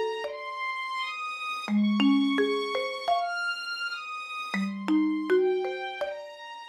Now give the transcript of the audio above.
(no speech)